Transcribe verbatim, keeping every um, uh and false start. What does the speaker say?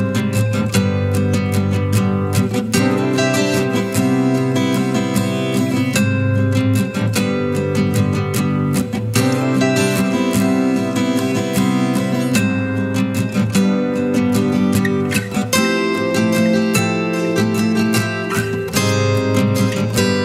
(no speech)